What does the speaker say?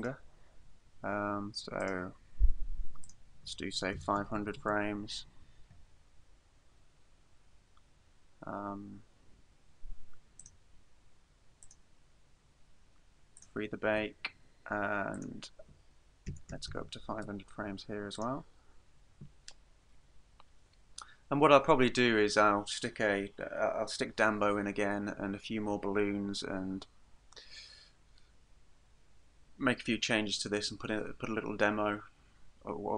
So let's do, say, 500 frames. Free the bake, and let's go up to 500 frames here as well. And what I'll probably do is I'll stick Dambo in again and a few more balloons, and make a few changes to this and put a little demo of